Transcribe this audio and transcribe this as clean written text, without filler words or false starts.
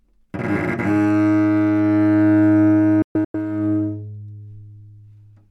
(no speech)